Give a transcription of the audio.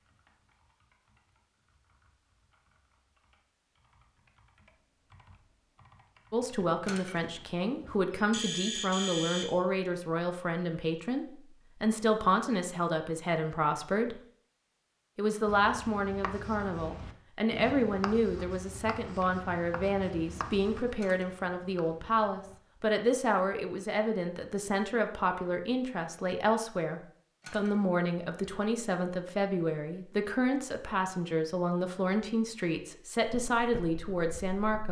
To welcome the French king, who had come to dethrone the learned orator's royal friend and patron, and still Pontanus held up his head and prospered. It was the last morning of the carnival, and everyone knew there was a second bonfire of vanities being prepared in front of the old palace, but at this hour it was evident that the center of popular interest lay elsewhere. On the morning of the 27th of February, the currents of passengers along the Florentine streets set decidedly towards San Marco.